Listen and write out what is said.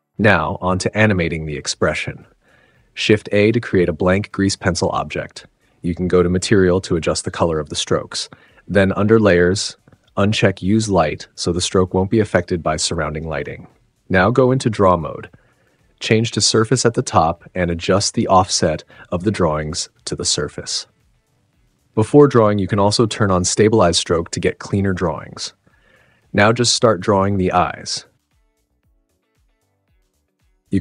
Now, on to animating the expression. Shift A to create a blank grease pencil object. You can go to Material to adjust the color of the strokes. Then under Layers, uncheck Use Light so the stroke won't be affected by surrounding lighting. Now go into Draw mode. Change to Surface at the top and adjust the offset of the drawings to the surface. Before drawing, you can also turn on Stabilize Stroke to get cleaner drawings. Now just start drawing the eyes.